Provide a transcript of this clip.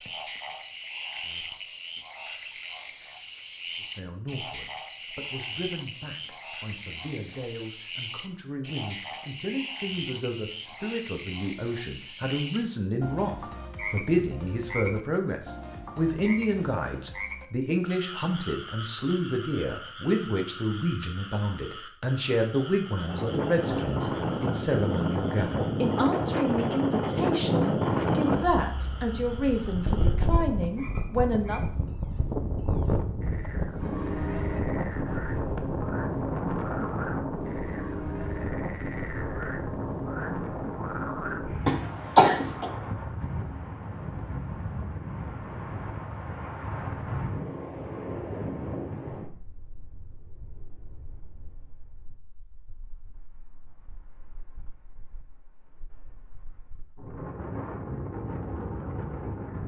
Sail northward, but was driven back by severe gales and contrary winds until it seemed as though the spirit of the new ocean had arisen in wrath, forbidding his further progress. With Indian guides, the English hunted and slew the deer with which the region abounded, and shared the wigwams of the redskins in ceremonial gathering. In answering the invitation, give that as your reason for declining when another...